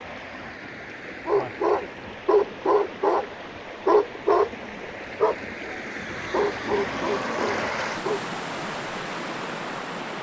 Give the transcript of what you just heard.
Ouais.